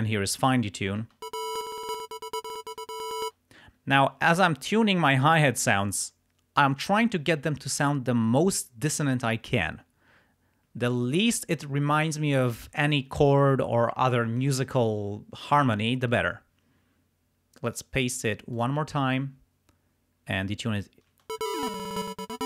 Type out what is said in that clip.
And here is fine detune. Now, as I'm tuning my hi-hat sounds, I'm trying to get them to sound the most dissonant I can. The least it reminds me of any chord or other musical harmony, the better. Let's paste it one more time and detune it.